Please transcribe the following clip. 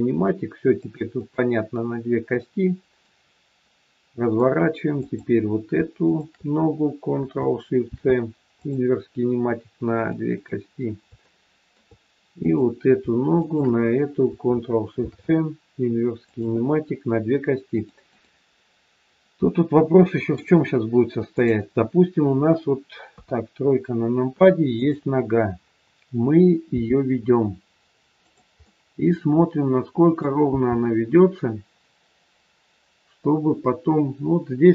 Кинематик. Все, теперь тут понятно на 2 кости. Разворачиваем теперь вот эту ногу, Ctrl-Shift-C, инверс кинематик на 2 кости. И вот эту ногу на эту, Ctrl-Shift-C, инверс кинематик на 2 кости. Тут вопрос еще в чем сейчас будет состоять. Допустим, у нас вот так, 3 на нампаде есть нога. Мы ее ведем. И смотрим, насколько ровно она ведется, чтобы потом, вот здесь